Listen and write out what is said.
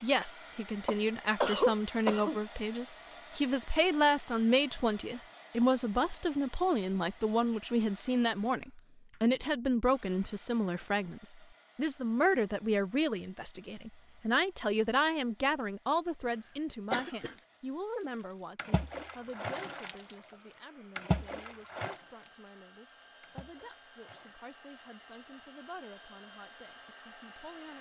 "Yes," he continued, after some turning over of pages, "he was paid last on May 20th." It was a bust of Napoleon like the one which we had seen that morning, and it had been broken into similar fragments. "It is the murder that we are really investigating, and I tell you that I am gathering all the threads into my hands. You will remember, Watson, how the dreadful business of the Abramondi family was first brought to my notice by the duck which the parsley had sunk into the butter upon a hot day. If Napoleonic